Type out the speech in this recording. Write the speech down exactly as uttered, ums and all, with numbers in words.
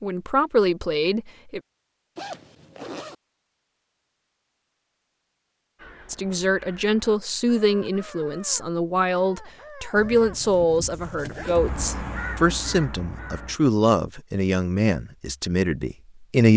When properly played, it must exert a gentle, soothing influence on the wild, turbulent souls of a herd of goats. First symptom of true love in a young man is timidity. In a